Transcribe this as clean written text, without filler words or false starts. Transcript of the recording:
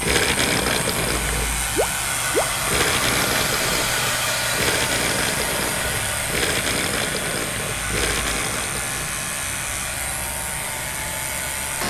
(no speech)